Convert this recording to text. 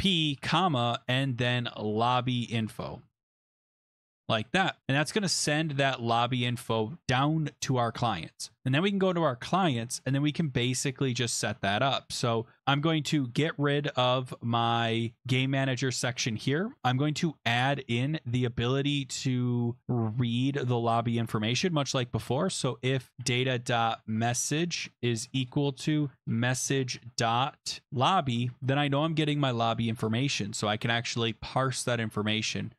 P, comma, and then lobby info. Like that. And that's going to send that lobby info down to our clients. And then we can go to our clients and then we can basically just set that up. So I'm going to get rid of my game manager section here. I'm going to add in the ability to read the lobby information, much like before. So if data.message is equal to message.lobby, then I know I'm getting my lobby information. So I can actually parse that information.